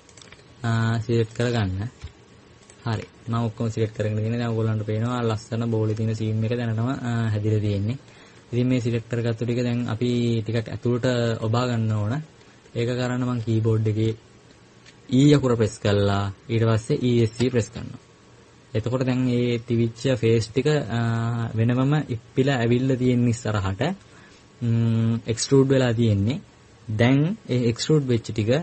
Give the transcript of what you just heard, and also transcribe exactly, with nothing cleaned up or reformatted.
Select කරගන්න. හරි. මම ඔක්කොම සිලෙක්ට් කරගෙන ඉන්නේ. දැන් ඔයගොල්ලන්ට පේනවා ලස්සන බෝලේ තියෙන සීම් එක දැනටම හැදිලා තියෙන්නේ. ඉතින් මේ සිලෙක්ට් කරගත්තු ටික දැන් අපි ටිකක් ඇතුළට ඔබා ගන්න ඕන. ඒක කරන්න මම කීබෝඩ් එකේ E අකුර ප්‍රෙස් කරලා ඊට පස්සේ E S C ප්‍රෙස් කරනවා. එතකොට දැන් මේ තිවිච්ච ෆේස් ටික වෙනමම ඉප්පිලා ඇවිල්ලා තියෙන ඉස්සරහට එක්ස්ට්‍රූඩ් වෙලා තියෙන්නේ. දැන් ඒ එක්ස්ට්‍රූඩ් වෙච්ච ටික